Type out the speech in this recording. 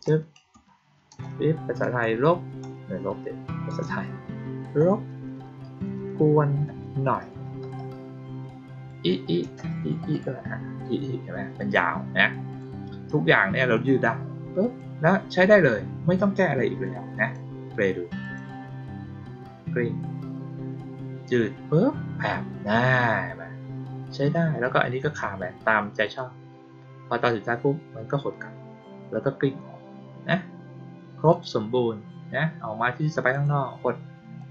ภาษาไทยลบลบเด็ดภาษาไทยรบกวนหน่อยอีก็ได้ใช่ไหมมันยาวนะทุกอย่างเนี่ยเรายืดได้แล้วใช้ได้เลยไม่ต้องแก้อะไรอีกแล้วนะเกรดูกรีนจืดแผ่ได้มาใช้ได้แล้วก็อันนี้ก็ขาแบบตามใจชอบพอตอนสุดท้ายปุ๊บมันก็หดกลับแล้วก็กลิ้งออกนะครบสมบูรณ์นะออกมาที่สไปข้างนอกกด